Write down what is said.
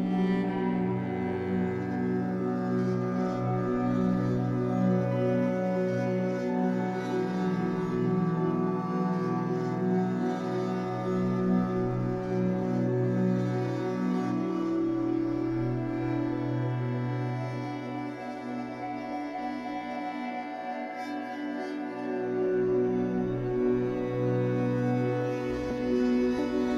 (no speech)